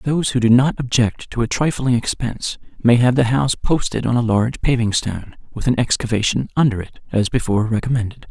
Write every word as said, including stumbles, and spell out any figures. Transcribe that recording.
Those who do not object to a trifling expense may have the house posted on a large paving stone with an excavation under it, as before recommended.